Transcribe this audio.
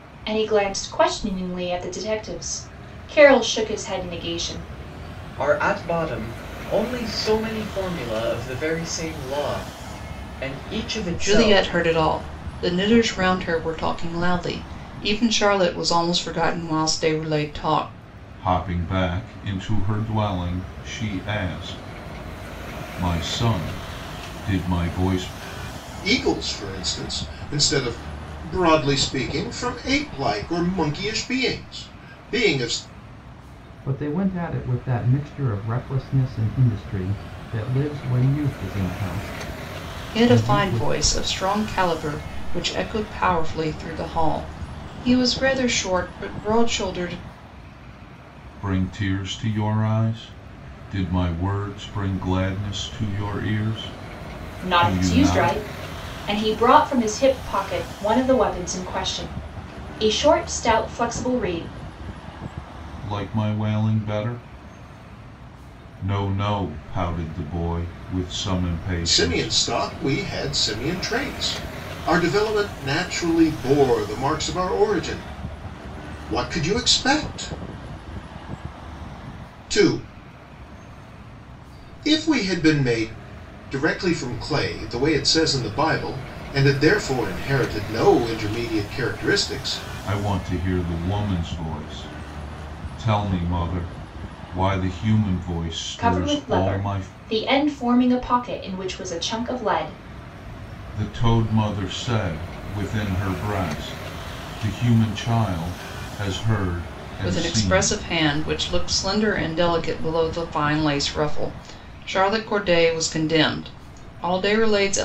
and he glanced questioningly at the detectives. Carroll shook his head in negation. Are at bottom only so many formulae of the very same law, and each of itself... Juliet heard it all. The knitters round her were talking loudly. Even Charlotte was almost forgotten whilst Déroulède talked. Hopping back into her dwelling, she asked, "My son, did my voice..." Eagles, for instance, instead of, broadly speaking, from ape-like or monkeyish beings. But they went at it with that mixture of recklessness and industry that lives when youth is in the house. He had a fine voice of strong caliber which echoed powerfully through the hall. He was rather short, but broad-shouldered. Bring tears to your eyes? Did my words bring gladness to your ears? Not if it's used right. And he brought from his hip pocket one of the weapons in question. A short, stout, flexible reed. Like my wailing better? No, no, pouted the boy, with some impatience. Simian stock, we had simian traits. Our development naturally bore the marks of our origin. What could you expect? 2. If we had been made directly from clay, the way it says in the Bible, and had therefore inherited no intermediate characteristics... I want to hear the woman's voice. Tell me, Mother, why the human voice stirs covered with leather, the end forming a pocket in which was a chunk of lead. The Toad Mother said within her breast, the human child has heard and with an seen. Expressive hand which looked slender and delicate below the fine lace ruffle. Charlotte Corday was condemned. All Déroulède's